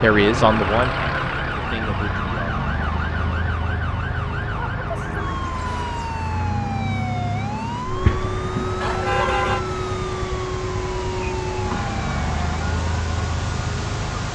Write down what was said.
There he is on the one.